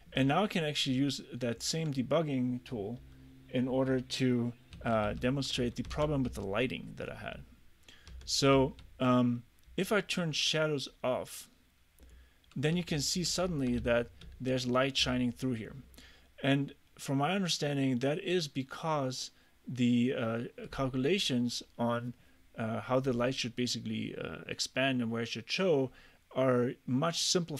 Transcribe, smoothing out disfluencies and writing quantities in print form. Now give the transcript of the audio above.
And now I can actually use that same debugging tool in order to demonstrate the problem with the lighting that I had. So if I turn shadows off, then you can see suddenly that there's light shining through here. And from my understanding, that is because the calculations on how the light should basically expand and where it should show are much simpler